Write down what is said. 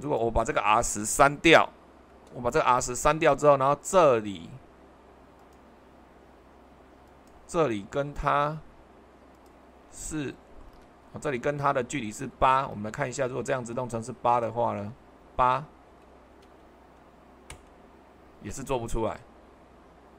如果我把这个 R10 删掉，之后，然后这里跟它是，这里跟它的距离是8。我们来看一下，如果这样子弄成是8的话呢，8也是做不出来。